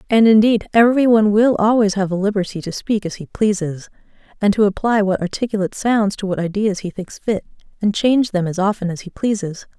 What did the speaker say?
And indeed, everyone will always have the liberty to speak as he pleases, and to apply what articulate sounds to what ideas he thinks fit, and change them as often as he pleases.